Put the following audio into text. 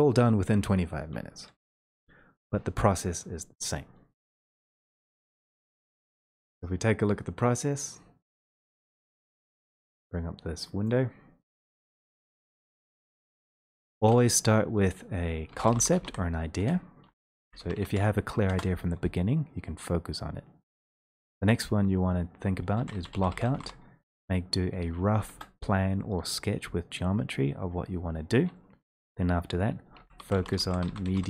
all done within 25 minutes. But the process is the same. If we take a look at the process, bring up this window. Always start with a concept or an idea. So if you have a clear idea from the beginning, you can focus on it. The next one you want to think about is block out. Do a rough plan or sketch with geometry of what you want to do. Then after that, focus on medium